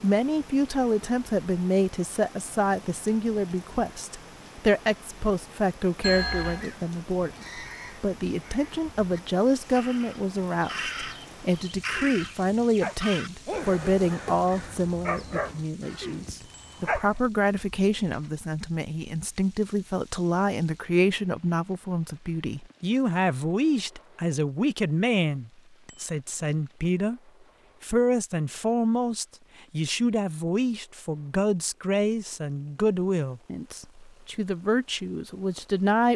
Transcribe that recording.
Many futile attempts have been made to set aside the singular bequest, their ex post facto character rendered them abortive, but the attention of a jealous government was aroused, and a decree finally obtained forbidding all similar accumulations. The proper gratification of the sentiment he instinctively felt to lie in the creation of novel forms of beauty. "You have wished as a wicked man," said St. Peter. "First and foremost, you should have wished for God's grace and goodwill." To the virtues which deny